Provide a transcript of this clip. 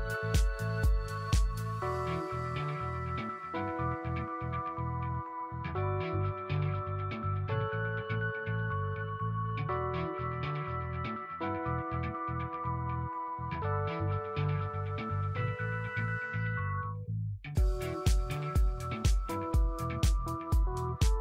(no speech)